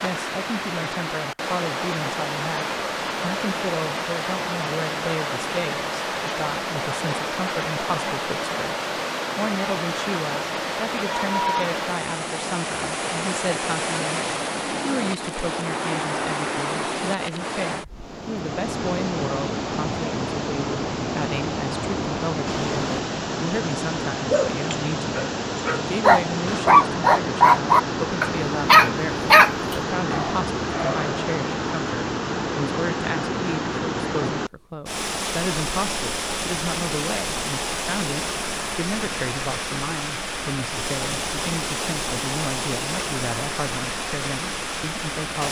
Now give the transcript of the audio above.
Yes, I can keep my temper at a father's beating inside my head, and I can fiddle but I don't know where the way of this day is, I thought, with a sense of comfort impossible to express. More nettled than she was, Daffy could turn the pathetic cry out of her sometimes, and he said confidently, "You are used to poking your hands into everything. That isn't fair. You are the best boy in the world," promptly answered Daisy, adding, as truth compelled her to do, "You hurt me sometimes, but you don't need to." She gave away her new shirts to her child, hoping to be allowed to go barefoot, but found it impossible to combine charity and comfort, and was ordered to ask leave before disposing of her clothes. "That is impossible. She does not know the way, and if she found it, she would never carry the box a mile," said Mrs. Day, beginning to think that the new idea might be rather a hard one to carry out, and they called